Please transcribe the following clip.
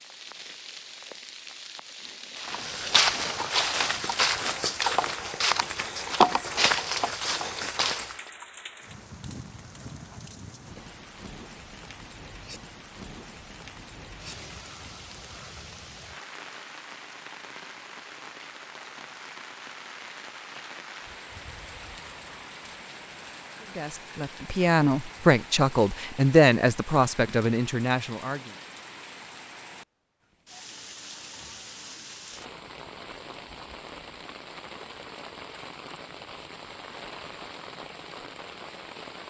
Guest left the piano. Frank chuckled, and then, as the prospect of an international argument.